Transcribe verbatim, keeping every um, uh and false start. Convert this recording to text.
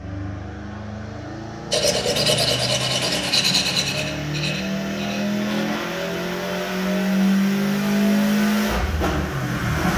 (no speech)